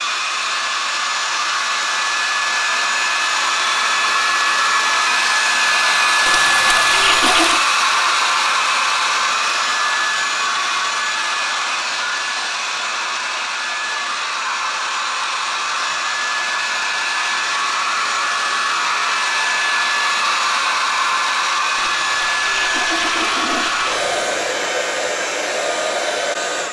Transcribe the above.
(no speech)